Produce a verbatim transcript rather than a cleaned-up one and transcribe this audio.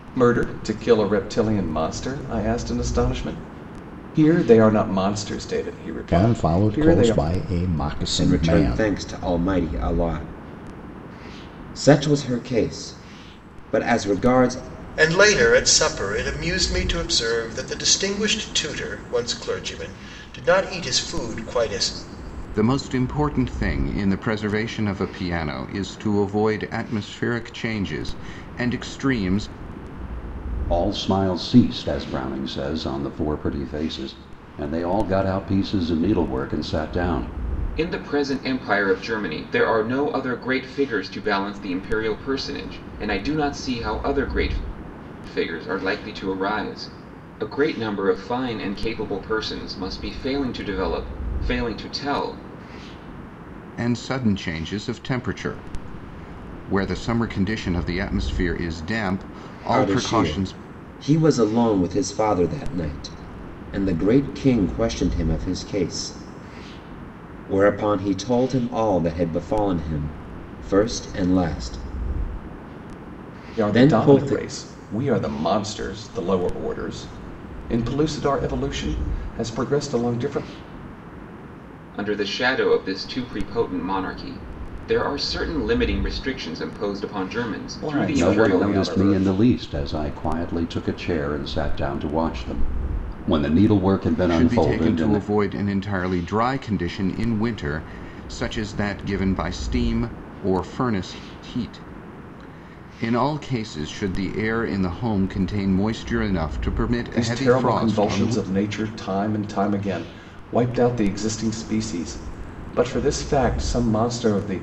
Murder to kill a reptilian monster? I asked in astonishment. Here they are not monsters, David, he replied. John followed Here close by a moccasined man. And returned thanks to Almighty Allah. Such was her case. But as regards... And later, at supper, it amused me to observe that the distinguished tutor, once clergyman, did not eat his food quite as... The most important thing in the preservation of a piano is to avoid atmospheric changes and extremes. All smiles ceased, as Browning says, on the four pretty faces, and they all got out pieces and needlework and sat down. In the present Empire of Germany, there are no other great figures to balance the imperial personage, and I do not see how other great figures are likely to arise. A great number of fine and capable persons must be failing to develop, failing to tell. And sudden changes of temperature. Where the summer condition of the atmosphere is damp, all precautions... He was alone with his father that night, and the great king questioned him of his case. Whereupon he told him all that had befallen him, first and last. We are the dominant race. We are the monsters, the lower orders. In Pellucidar, evolution has progressed along different... Under the shadow of this too prepotent monarchy, there are certain limiting restrictions imposed upon Germans well, through the imperial... No one noticed me in the least as I quietly took a chair and sat down to watch them. When the needlework had been unfolded... Should be taken to avoid an entirely dry condition in winter, such as that given by steam or furnace heat. In all cases, should the air in the home contain moisture enough to permit a heavy frost... These terrible convulsions of nature, time and time again, wiped out the existing species. But for this fact, some monster of the